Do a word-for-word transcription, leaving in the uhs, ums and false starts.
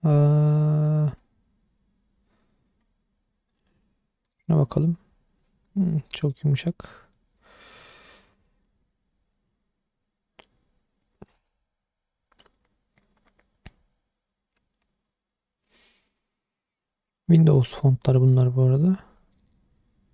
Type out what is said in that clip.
Aa, şuna bakalım. Hmm, çok yumuşak. Windows fontları bunlar bu arada.